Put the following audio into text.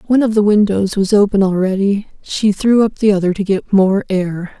One of the windows was open already. She threw up the other to get more air.